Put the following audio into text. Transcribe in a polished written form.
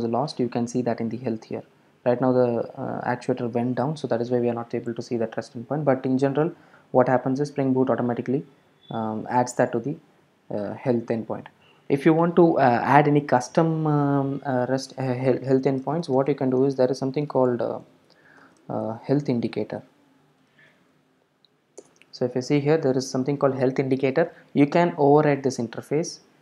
lost. You can see that in the health here. Right now the actuator went down, so that is why we are not able to see that resting point. But in general, what happens is Spring Boot automatically adds that to the health endpoint. If you want to add any custom health endpoints, what you can do is there is something called health indicator. So if you see here, there is something called health indicator. You can override this interface